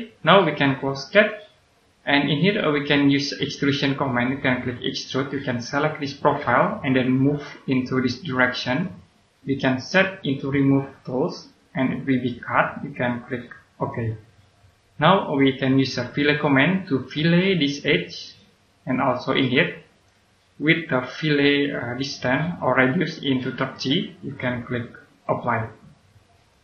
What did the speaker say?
Now we can close that, and in here we can use extrusion command. You can click extrude, you can select this profile and then move into this direction. We can set into remove tools and it will be cut. You can click OK. Now we can use a fillet command to fillet this edge, and also in here with the fillet distance or radius into 30, you can click apply.